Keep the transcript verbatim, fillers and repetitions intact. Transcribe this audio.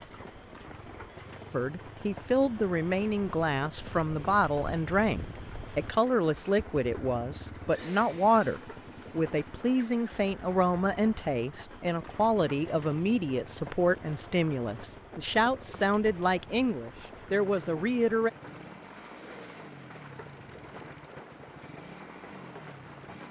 He filled the remaining glass from the bottle and drank. A colorless liquid it was, but not water, with a pleasing faint aroma and taste, and a quality of immediate support and stimulus. The shouts sounded like English. There was a reiteration